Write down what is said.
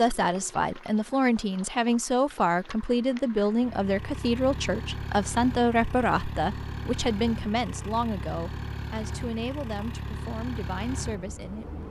thus satisfied, and the Florentines, having so far completed the building of their cathedral church of Santa Reparata, which had been commenced long ago, as to enable them to perform divine service in it,